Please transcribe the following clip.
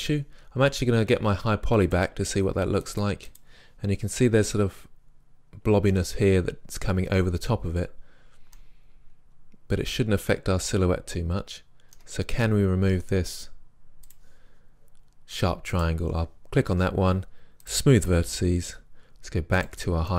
I'm actually going to get my high poly back to see what that looks like, and you can see there's sort of blobbiness here that's coming over the top of it, but it shouldn't affect our silhouette too much. So can we remove this sharp triangle? I'll click on that one, smooth vertices, let's go back to our high